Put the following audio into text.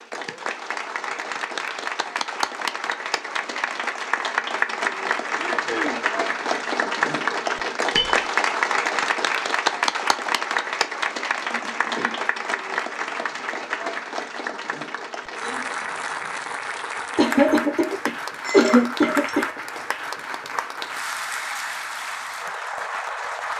(no speech)